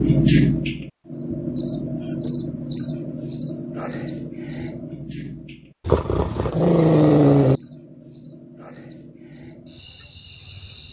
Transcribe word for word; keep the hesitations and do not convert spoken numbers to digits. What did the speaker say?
(no speech)